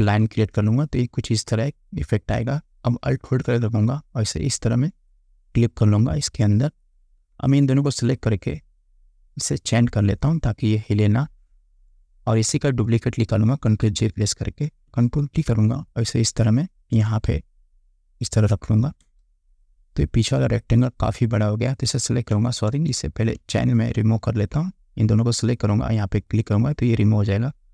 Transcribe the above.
Line create कर लूँगा तो ये कुछ इस तरह इफेक्ट आएगा। अब अल्ट होल्ड करके रखूँगा और इसे इस तरह में क्लिप कर लूँगा इसके अंदर। अब मैं इन दोनों को सिलेक्ट करके इसे चेंज कर लेता हूँ ताकि ये हिले ना, और इसी का डुप्लीकेट निकालूंगा कंट्रोल जे प्रेस करके, कंट्रोल टी करूँगा और इसे इस तरह में यहाँ पे इस तरह रख लूँगा। तो ये पीछे वाला रेक्टेंगल काफ़ी बड़ा हो गया तो इसे सेलेक्ट करूँगा। सॉरी, इससे पहले चैन में रिमूव कर लेता हूँ। इन दोनों को सिलेक्ट करूँगा, यहाँ पे क्लिक करूँगा तो ये रिमूव हो जाएगा।